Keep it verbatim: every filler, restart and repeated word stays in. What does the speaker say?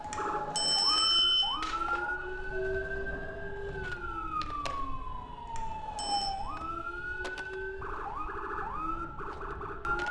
(no speech)